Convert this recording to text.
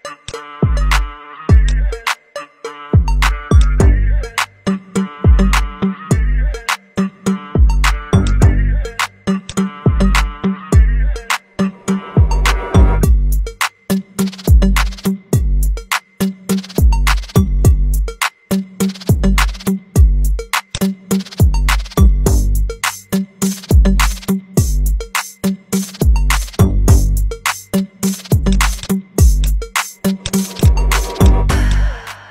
(no speech)